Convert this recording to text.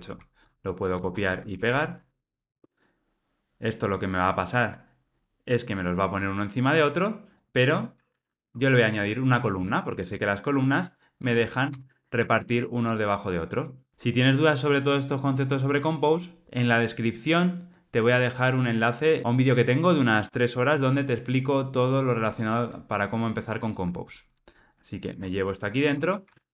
lo puedo copiar y pegar. Esto lo que me va a pasar es que me los va a poner uno encima de otro, pero yo le voy a añadir una columna, porque sé que las columnas me dejan repartir unos debajo de otros. Si tienes dudas sobre todos estos conceptos sobre Compose, en la descripción te voy a dejar un enlace a un vídeo que tengo de unas 3 horas donde te explico todo lo relacionado para cómo empezar con Compose. Así que me llevo esto aquí dentro